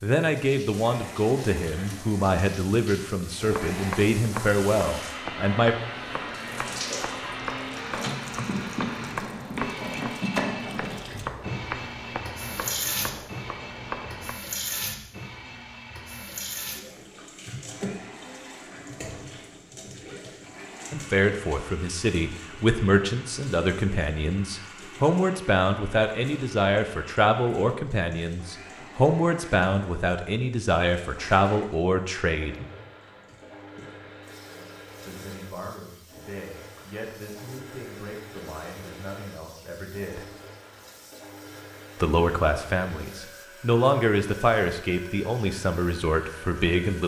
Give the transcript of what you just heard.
Then I gave the wand of gold to him, whom I had delivered from the serpent, and bade him farewell. And my... fared forth from his city, with merchants and other companions, homewards bound without any desire for travel or companions, homewards bound without any desire for travel or trade. Since any barber today, yet this new thing breaks the line as nothing else ever did. The lower class families. No longer is the fire escape the only summer resort for big and little